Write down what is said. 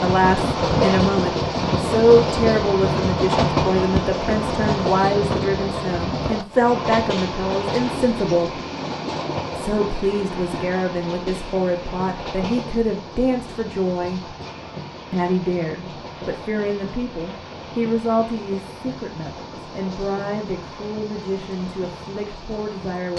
Alas, in a moment, so terrible was the magician's poison that the prince turned white as the driven snow, and fell back on the pillows insensible. So pleased was Garabin with this horrid plot that he could have danced for joy had he dared, but fearing the people, he resolved to use secret methods and bribe the cruel magician to afflict poor Desire